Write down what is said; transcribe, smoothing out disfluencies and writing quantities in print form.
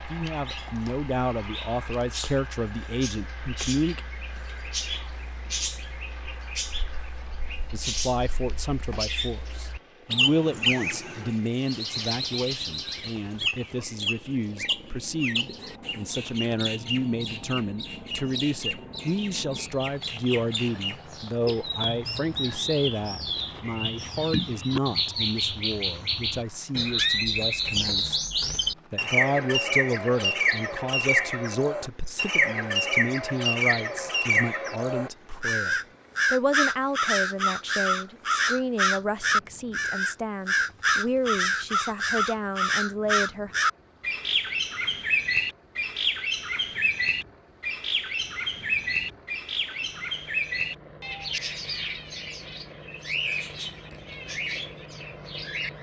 You have no doubt of the authorized character of the agent who communicated to supply Fort Sumter by force, will at once demand its evacuation, and, if this is refused, proceed in such a manner as you may determine to reduce it. We shall strive to do our duty, though I frankly say that my heart is not in this war, which I see is to be thus commenced, that God will still avert it, and cause us to resort to pacific means to maintain our rights, is my ardent prayer. There was an alcove in that shade, screening a rustic seat and stand. Weary, she sat her down and laid her